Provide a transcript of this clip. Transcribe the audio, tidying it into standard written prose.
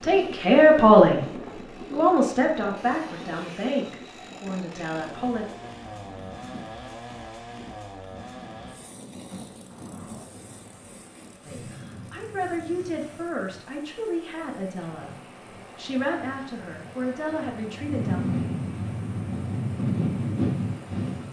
Take care, Polly. You almost stepped off backward down the bank, warned Adela. Polly. I'd rather you did first. I truly had, Adela. She ran after her, for Adela had retreated down the bank.